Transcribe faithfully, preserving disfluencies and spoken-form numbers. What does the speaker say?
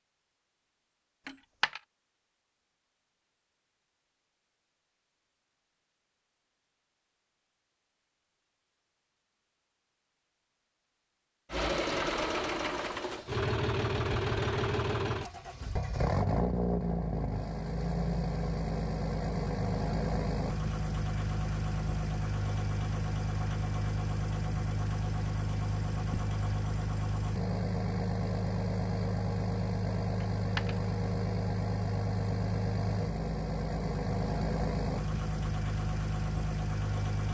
(no speech)